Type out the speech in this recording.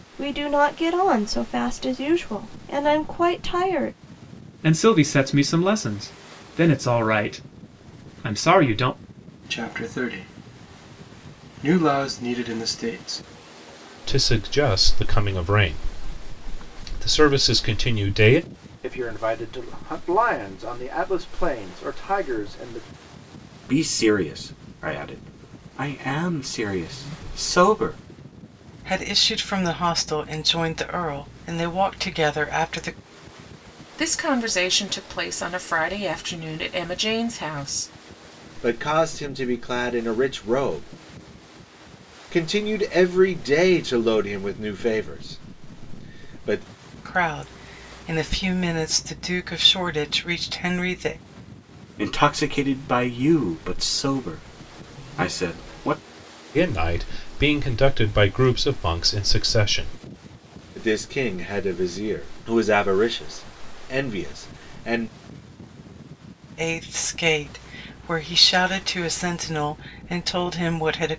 We do not get on so fast as usual, and I'm quite tired. And Sylvie sets me some lessons. Then it's all right. I'm sorry you don't... Chapter 30. New laws needed in the States. To suggest the coming of rain. The services continue day... If you're invited to hunt lions on the Atlas Plains or tigers in the... Be serious, I added. I am serious. Sober. Had issued from the hostel and joined the Earl, and they walked together after the... This conversation took place on a Friday afternoon at Emma Jane's house, but caused him to be clad in a rich robe. Continued every day to load him with new favors. But... Crowd. In a few minutes the Duke of Shoreditch reached Henry the... Intoxicated by you, but sober. I said, what? In night, being conducted by groups of monks in succession. This king had a vizier, who was avaricious, envious, and... 8th Gate, where he shouted to a sentinel and told him what had...